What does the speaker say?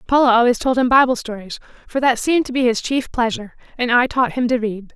Paula always told him Bible stories, for that seemed to be his chief pleasure, and I taught him to read.